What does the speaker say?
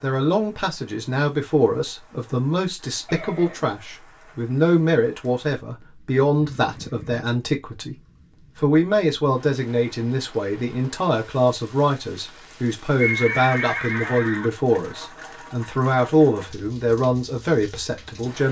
There are long passages now before us of the most despicable trash, with no merit whatever beyond that of their antiquity. For we may as well designate in this way the entire class of writers whose poems are bound up in the volume before us, and throughout all of whom there runs a very perceptible generality.